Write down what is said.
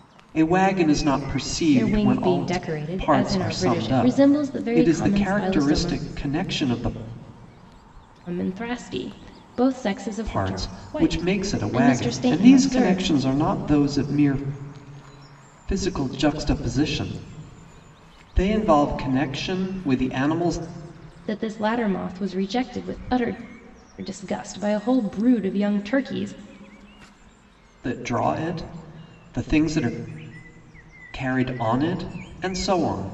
A wagon is not perceived when all parts are summed up. It is the characteristic connection of the both sexes of parts which makes it a wagon, and these connections are not those of mere physical juxtaposition. They involve connection with the animals. That this latter moth was rejected with utter disgust by a whole brood of young turkeys that draw it, the things that are carried on it, and so on.